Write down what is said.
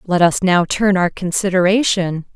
Let us now turn our consideration